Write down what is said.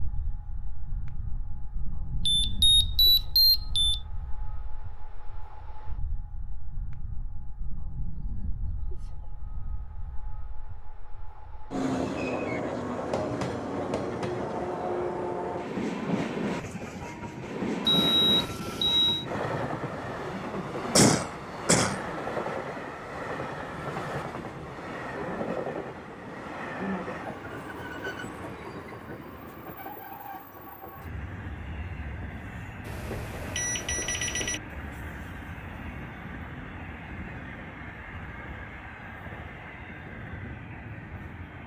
(no speech)